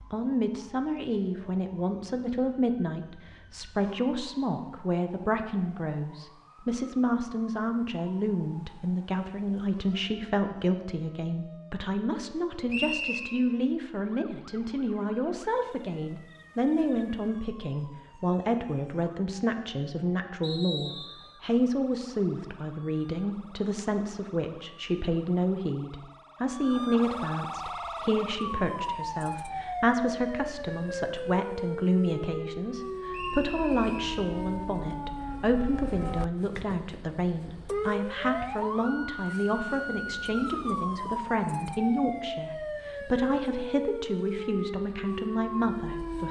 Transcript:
On Midsummer Eve, when it wants a little of midnight, spread your smock where the bracken grows. Mrs. Marston's armchair loomed in the gathering light, and she felt guilty again. But I must not, in justice to you, leave for a minute until you are yourself again. Then they went on picking, while Edward read them snatches of natural law. Hazel was soothed by the reading, to the sense of which she paid no heed. As the evening advanced, here she perched herself, as was her custom on such wet and gloomy occasions, put on a light shawl and bonnet, opened the window and looked out at the rain. I have had for a long time the offer of an exchange of livings with a friend in Yorkshire, but I have hitherto refused on account of my mother,